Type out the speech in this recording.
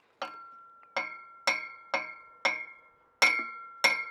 (no speech)